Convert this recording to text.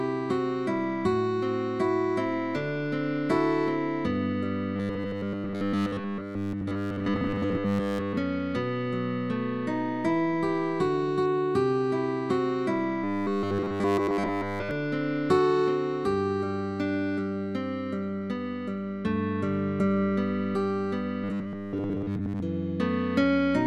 (no speech)